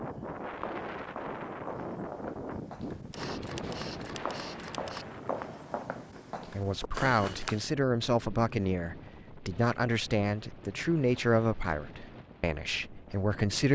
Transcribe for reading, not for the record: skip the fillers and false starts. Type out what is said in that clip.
and was proud to consider himself a buccaneer, did not understand the true nature of a pirate. Spanish, and were considered